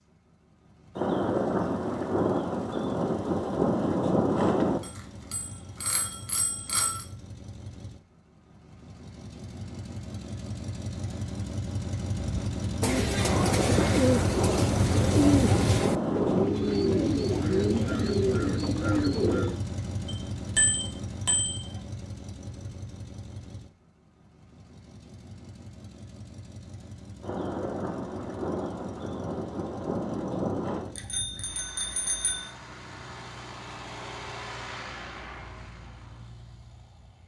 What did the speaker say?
(no speech)